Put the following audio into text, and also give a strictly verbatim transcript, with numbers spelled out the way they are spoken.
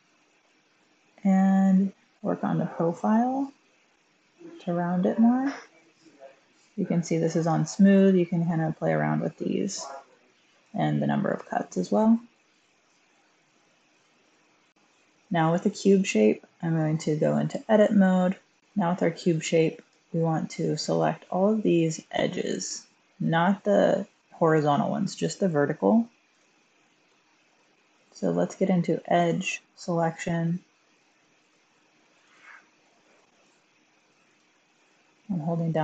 and work on the profile to round it more. You can see this is on smooth. You can kind of play around with these and the number of cuts as well. Now with the cube shape, I'm going to go into edit mode. Now with our cube shape, we want to select all of these edges, not the horizontal ones, just the vertical. So let's get into edge selection. I'm holding down